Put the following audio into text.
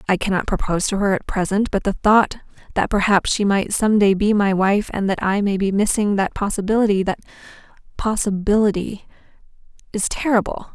I cannot propose to her at present, but the thought that perhaps she might someday be my wife and that I may be missing that possibility is terrible.